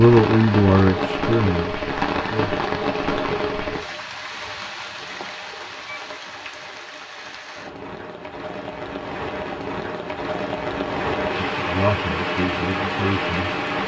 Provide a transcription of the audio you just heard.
little indoor experience. It's awesome. It's education.